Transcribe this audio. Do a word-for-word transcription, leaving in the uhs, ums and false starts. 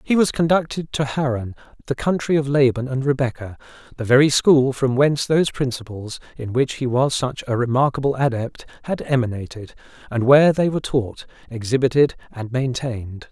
He was conducted to Haran, the country of Laban and Rebekah, the very school from whence those principles, in which he was such a remarkable adept, had emanated, and where they were taught, exhibited, and maintained.